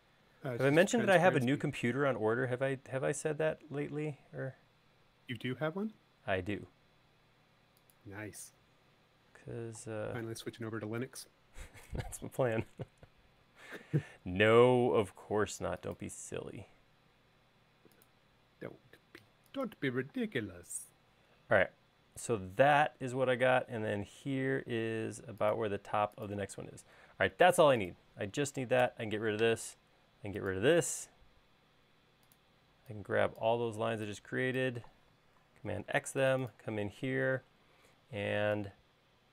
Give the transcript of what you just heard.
Have I mentioned that I have a new computer on order? Have I said that lately? Or you do have one? I do. Nice. Because finally switching over to Linux. That's my plan. No, of course not. Don't be silly. Don't be ridiculous. All right. So that is what I got, and then here is about where the top of the next one is. All right, that's all I need. I just need that. I can get rid of this and get rid of this. I can grab all those lines I just created, Command X them, come in here, and